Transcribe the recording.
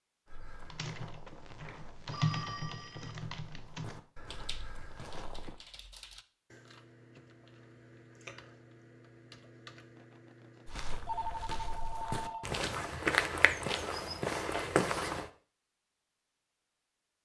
(no speech)